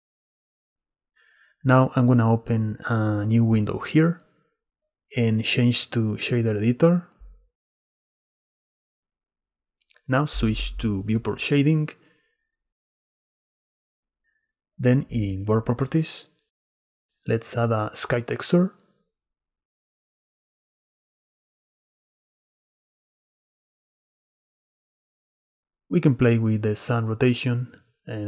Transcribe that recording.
Now I'm gonna open a new window here and change to shader editor. Now switch to viewport shading. Then in world properties, let's add a sky texture. We can play with the sun rotation and